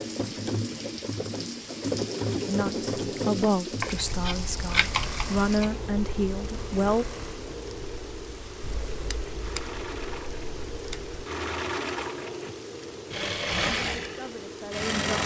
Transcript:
Night above the starry sky, runner and heeled, well discovered a fellow in